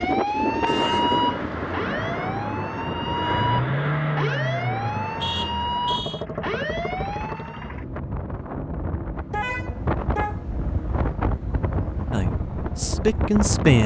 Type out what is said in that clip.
Spick and span.